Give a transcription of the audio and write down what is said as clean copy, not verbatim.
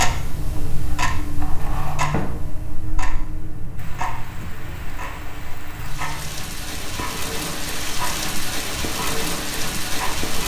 (no speech)